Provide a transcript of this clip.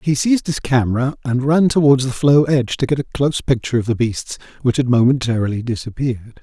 He seized his camera and ran towards the floe edge to get a close picture of the beasts, which had momentarily disappeared.